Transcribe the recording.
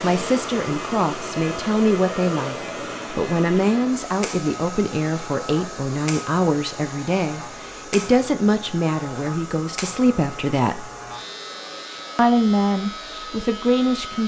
My sister and Crofts may tell me what they like, but when a man's out in the open air for 8 or 9 hours every day, it doesn't much matter where he goes to sleep after that. Smiling man with a greenish